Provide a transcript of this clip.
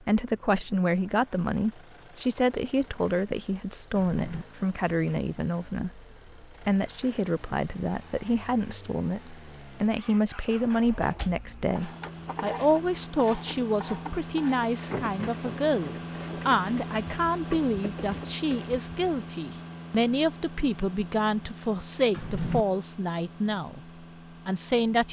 and to the question where he got the money, she said that he had told her that he had stolen it from Katerina Ivanovna, and that she had replied to that he hadn't stolen it, and that he must pay the money back next day. I always thought she was a pretty nice kind of a girl, and I can't believe that she is guilty. Many of the people began to forsake the false knight now, and saying that